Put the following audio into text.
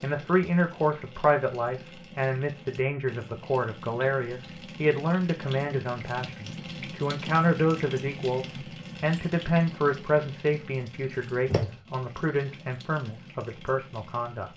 In the free intercourse of private life, and amidst the dangers of the court of Galerius, he had learned to command his own passions, to encounter those of his equals, and to depend for his present safety and future greatness on the prudence and firmness of his personal conduct.